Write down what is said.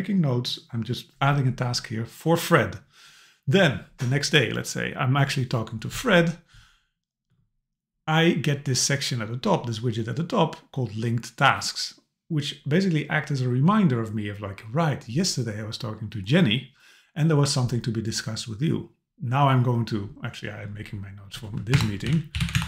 taking notes. I'm just adding a task here for Fred. Then the next day, let's say I'm actually talking to Fred. I get this section at the top, this widget at the top called linked tasks, which basically act as a reminder of me of like, right, yesterday I was talking to Jenny and there was something to be discussed with you. Now I'm going to, actually I'm making my notes for this meeting.